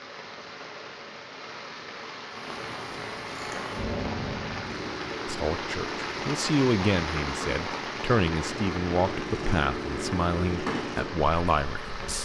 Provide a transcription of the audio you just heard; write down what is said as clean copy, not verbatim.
Salt Church. "We'll see you again," Hayden said, turning as Stephen walked up the path and smiling at Wild Irish.